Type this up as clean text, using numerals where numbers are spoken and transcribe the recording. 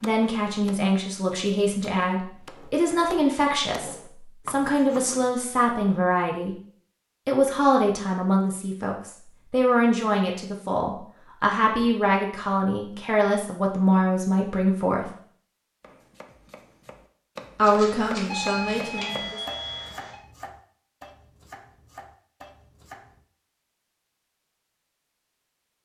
Then, catching his anxious look, she hastened to add, "It is nothing infectious. Some kind of a slow sapping variety." It was holiday time among the sea folks. They were enjoying it to the full, a happy, ragged colony, careless of what the morrows might bring forth. Our coming shall make him.